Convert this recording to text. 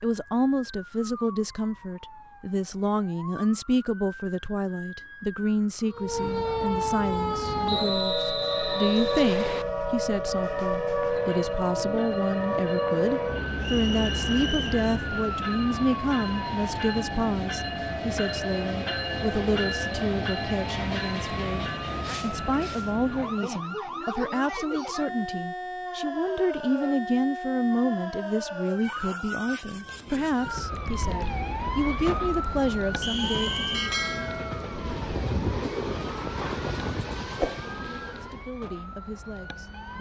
It was almost a physical discomfort, this longing unspeakable for the twilight, the green secrecy, and the silence of the graves. "Do you think," he said softly, "it is possible one ever could? For in that sleep of death what dreams may come must give us pause," he said slowly, with a little satirical catch in the last word. In spite of all her reason, of her absolute certainty, she wondered even again for a moment if this really could be Arthur. "Perhaps," he said, "you will give me the pleasure of some day continuing the stability of his legs.